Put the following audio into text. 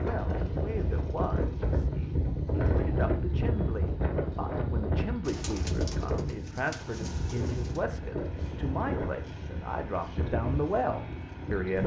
Well, the way of it was, you see, he put it up the chimbley, but when the chimbley sweepers come, they transferred it in his waistcoat to my place, and I dropped it down the well." Here he had